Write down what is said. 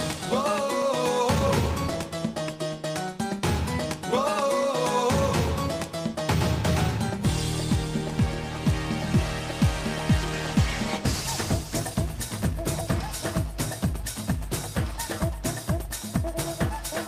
(no speech)